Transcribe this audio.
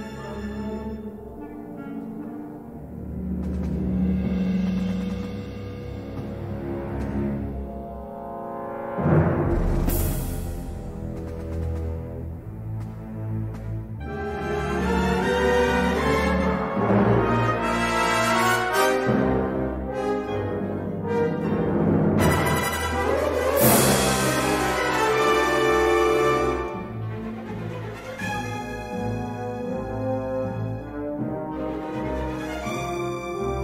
(no speech)